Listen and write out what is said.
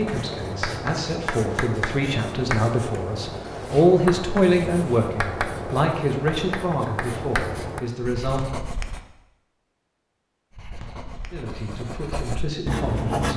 As set forth in the 3 chapters now before us, all his toiling and working, like his wretched bargain before, is the result of ability to put implicit confidence